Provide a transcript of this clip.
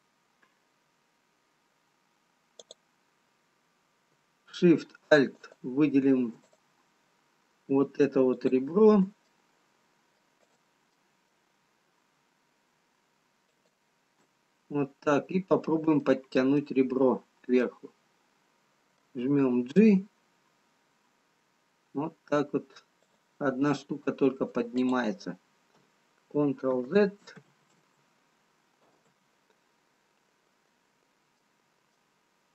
Shift-Alt выделим вот это вот ребро. Вот так. И попробуем подтянуть ребро кверху. Жмем G. Вот так вот. Одна штука только поднимается. Ctrl-Z.